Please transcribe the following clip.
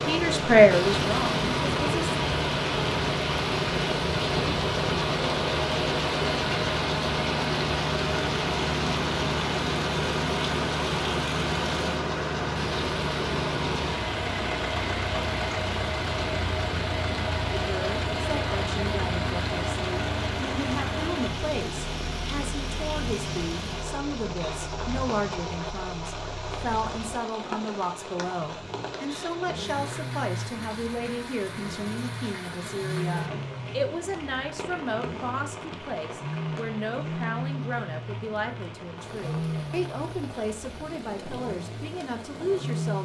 Peter's prayer was wrong. No larger than crumbs, fell and settled on the rocks below, and so much shall suffice to have related here concerning the king of Assyria. It was a nice, remote, bosky place, where no prowling grown-up would be likely to intrude. A great open place supported by pillars, big enough to lose yourself